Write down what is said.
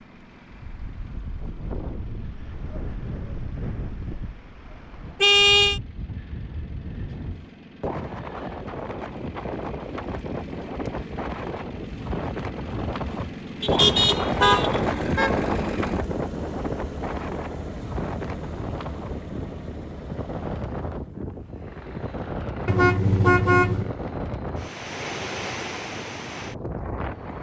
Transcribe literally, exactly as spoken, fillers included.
(no speech)